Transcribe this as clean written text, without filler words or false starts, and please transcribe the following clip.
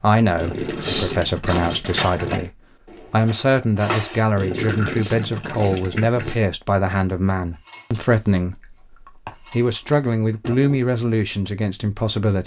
"I know," the Professor pronounced decidedly. "I am certain that this gallery driven through beds of coal was never pierced by the hand of man." Threatening. He was struggling with gloomy resolutions against impossibilities.